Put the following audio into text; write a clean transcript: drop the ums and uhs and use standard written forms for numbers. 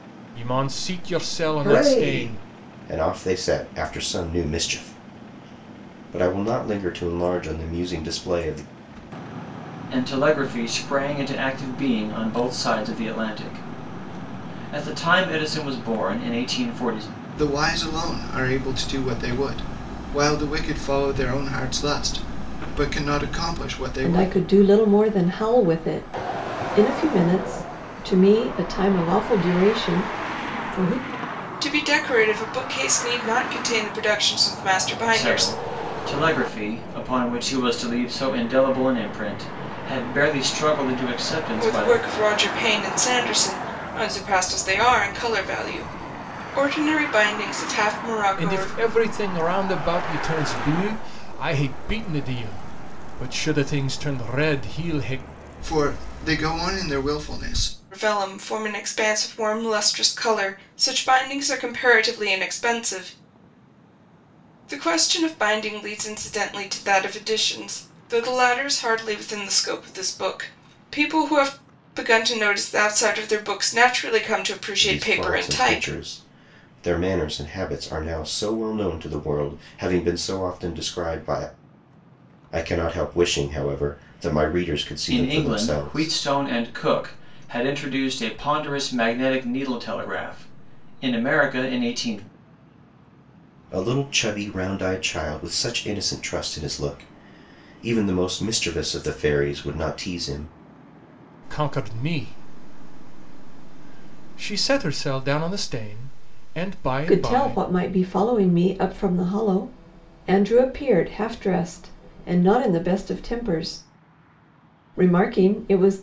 Ye maun seat yoursel on that stane. And off they set, after some new mischief. But I will not linger to enlarge on the amusing display of the... And telegraphy sprang into active being on both sides of the Atlantic. At the time Edison was born, in 1840... The wise alone are able to do what they would, while the wicked follow their own heart's lust, but cannot accomplish what they would. And I could do little more than howl with it. In a few minutes, to me, a time of awful duration, for who... To be decorative, a bookcase need not contain the productions of the master binders. Telegraphy, upon which he was to leave so indelible an imprint, had barely struggled into acceptance by the work of Roger Payne and Sanderson, unsurpassed as they are in color value. Ordinary bindings that half Morocco. And if everything around about you turns blue, I hae beaten the deal. But should the things turn red, he'll hae... For they go on in their willfulness. Vellum form an expanse of warm, lustrous color. Such bindings are comparatively inexpensive. The question of binding leads incidentally to that of editions, though the latter is hardly within the scope of this book. People who have begun to notice the outside of their books naturally come to appreciate paper and type. Pictures, their manners and habits are now so well known to the world, having been so often described by it. I cannot help wishing, however, that my readers could see them for themselves. In England, Wheatstone and Cooke had introduced a ponderous magnetic needle telegraph. In America, in 18... A little chubby, round-eyed child with such innocent trust in his look. Even the most mischievous of the fairies would not tease him. Conquered me. She set herself down on the stane, and by and by... Could tell what might be following me up from the hollow. Andrew appeared, half-dressed, and not in the best of tempers. Remarking it was